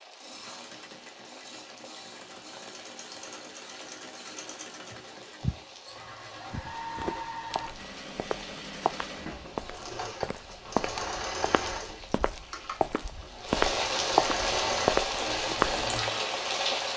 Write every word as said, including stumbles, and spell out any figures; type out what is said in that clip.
(no speech)